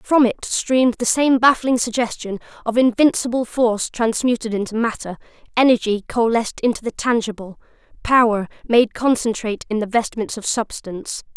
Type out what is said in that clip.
From it streamed the same baffling suggestion of invincible force transmuted into matter, energy coalesced into the tangible, power made concentrate in the vestments of substance.